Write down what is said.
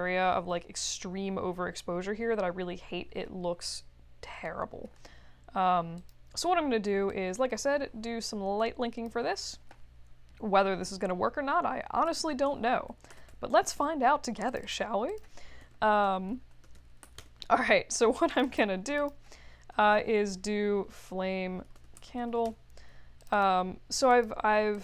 area of like extreme overexposure here that I really hate. It looks terrible. So what I'm going to do is, like I said, do some light linking for this. Whether this is going to work or not, I honestly don't know. But let's find out together, shall we? Alright, so what I'm going to do is do flame candle. So I've